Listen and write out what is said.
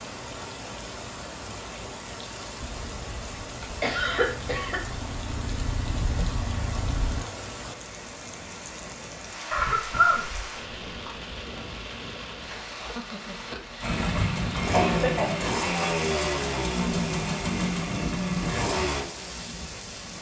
(no speech)